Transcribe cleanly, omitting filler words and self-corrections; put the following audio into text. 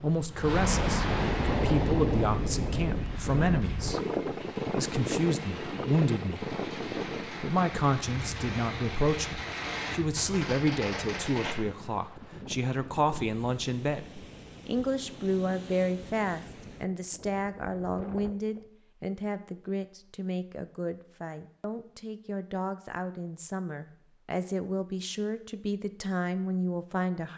almost caress us, from people of the opposite camp, from enemies. This confused me, wounded me. But my conscience did not reproach me. She would sleep every day till 2 or 3 o'clock. She had her coffee and lunch in bed. English Blue are very fast, and the Stag are long-winded and have the grit to make a good fight. Don't take your dogs out in summer, as it will be sure to be the time when you will find a